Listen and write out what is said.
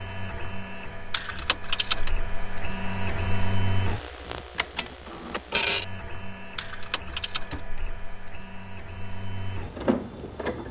(no speech)